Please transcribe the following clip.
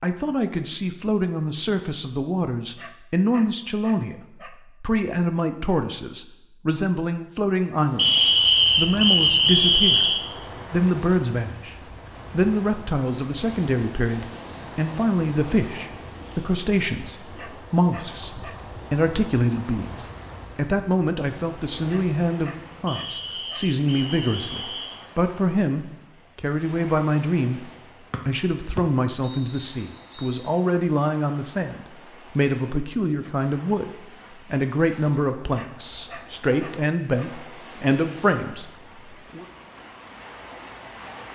I thought I could see floating on the surface of the waters enormous chelonia, pre-Adamite tortoises, resembling floating islands. The mammals disappear, then the birds vanish, then the reptiles of a secondary period, and finally the fish, the crustaceans, mollusks, and articulated beings. At that moment I felt the sinewy hand of Hans seizing me vigorously. But for him, carried away by my dream, I should have thrown myself into the sea. It was already lying on the sand, made of a peculiar kind of wood, and a great number of planks, straight and bent, and of frames.